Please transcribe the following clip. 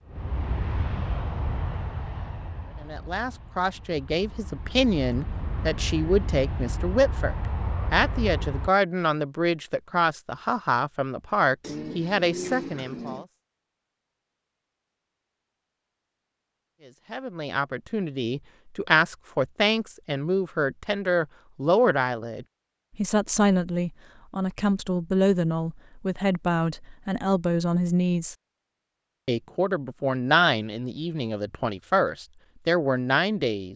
And at last Crossjay gave his opinion that she would take Mr. Whitford. At the edge of the garden, on the bridge that crossed the Ha-Ha from the park, he had a second impulse. His heavenly opportunity to ask for thanks and move her tender, lowered eyelid. He sat silently on a campstool below the knoll, with head bowed and elbows on his knees. 9:15 in the evening of the 21st. There were 9 days